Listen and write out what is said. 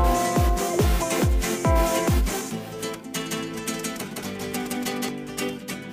(no speech)